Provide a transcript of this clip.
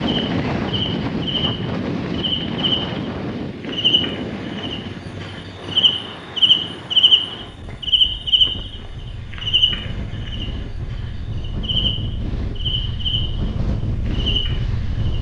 (no speech)